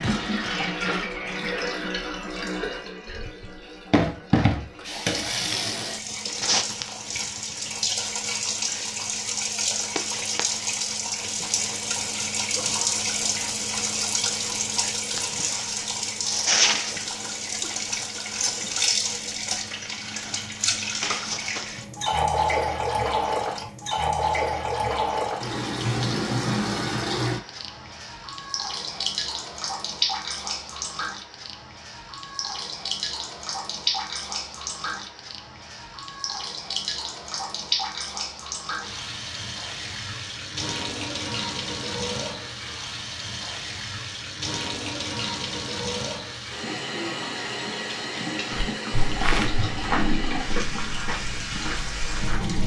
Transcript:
(no speech)